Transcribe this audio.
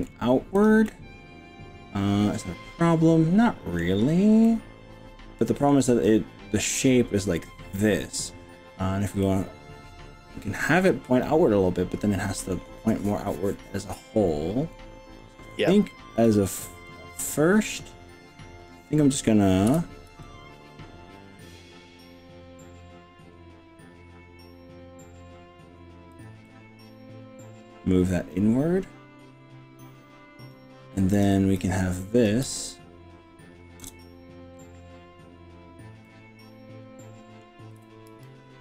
outward. Is that a problem? Not really. But the problem is that the shape is like this. And if we want, we can have it point outward a little bit, but then it has to point more outward as a whole. Yep. I think as a first, I think I'm just gonna move that inward. And then we can have this